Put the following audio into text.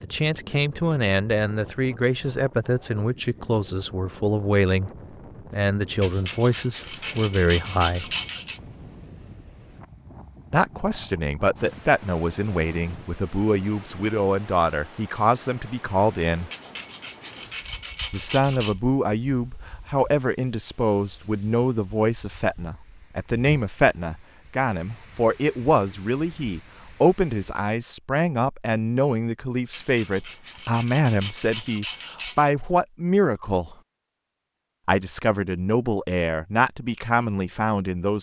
The chant came to an end, and the 3 gracious epithets in which it closes were full of wailing, and the children's voices were very high. Not questioning but that Fetnah was in waiting with Abu Ayyub's widow and daughter, he caused them to be called in. The son of Abu Ayyub, however indisposed, would know the voice of Fetnah. At the name of Fetnah, Ghanem, for it was really he, opened his eyes, sprang up, and knowing the Caliph's favorite, "Ah, madam," said he, "by what miracle?" I discovered a noble air, not to be commonly found in those